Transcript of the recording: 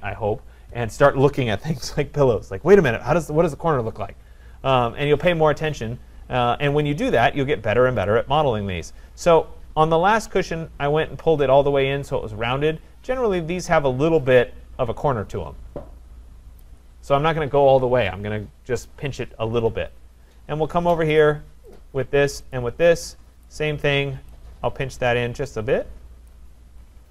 I hope, and start looking at things like pillows. Like, wait a minute, what does the corner look like? And you'll pay more attention. And when you do that, you'll get better and better at modeling these. So on the last cushion, I went and pulled it all the way in so it was rounded. Generally, these have a little bit of a corner to them. So I'm not going to go all the way. I'm going to just pinch it a little bit. And we'll come over here with this and with this. Same thing. I'll pinch that in just a bit.